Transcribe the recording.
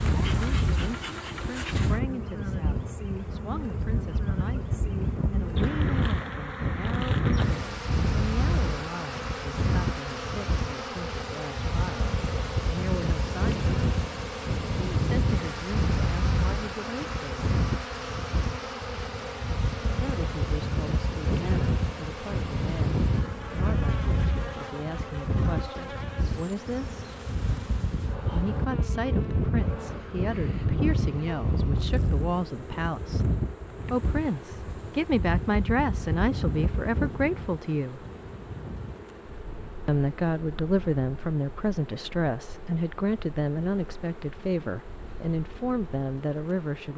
Eventually, the prince sprang into the saddle, swung the princess behind him, and away they went down the narrow blue river. When the hour arrived, they stopped at a pit where the princess lay expiring, and there were no signs of her. So he sent to his room to ask why he delayed so long. Now the keepers told a sweet manner, but it pleased the bear. Narbonne answered with the asking of a question. "What is this?" When he caught sight of the prince, he uttered piercing yells which shook the walls of the palace. "O Prince, give me back my dress, and I shall be forever grateful to you." That God would deliver them from their present distress, and had granted them an unexpected favor, and informed them that a river should